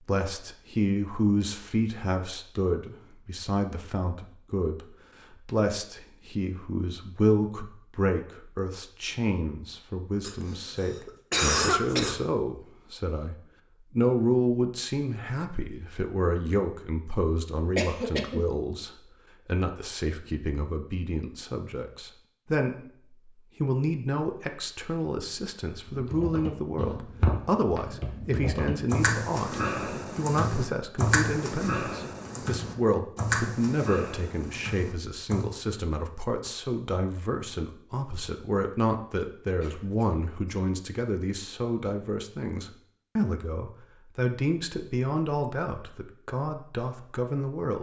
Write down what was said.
Blessed he whose feet have stood beside the fount of good. Blessed he whose will could break earth's chains for wisdom's sake. Surely so, said I. No rule would seem happy if it were a yoke imposed on reluctant wills, and not the safekeeping of obedient subjects. Then he will need no external assistance for the ruling of the world. Otherwise, if he stands in need of aught, he will not possess complete independence. This world would never have taken shape as a single system out of parts so diverse and opposite, were it not that there is one who joins together these so diverse things. A while ago thou deemedst it beyond all doubt that God doth govern the world.